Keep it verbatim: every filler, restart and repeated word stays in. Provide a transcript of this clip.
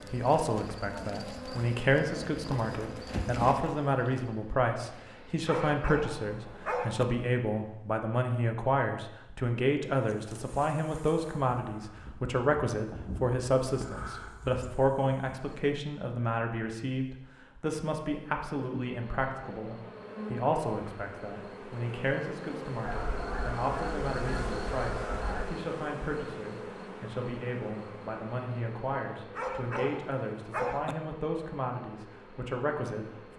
He also expects that, when he carries his goods to market and offers them at a reasonable price, he shall find purchasers, and shall be able, by the money he acquires, to engage others to supply him with those commodities which are requisite for his subsistence. But if the foregoing explication of the matter be received, this must be absolutely impracticable. He also expects that, when he carries his goods to market and offers them at a reasonable price, he shall find purchasers, and shall be able, by the money he acquires, to engage others to supply him with those commodities which are requisite